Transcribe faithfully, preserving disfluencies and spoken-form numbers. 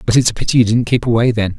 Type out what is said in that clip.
But it's a pity you didn't keep away then.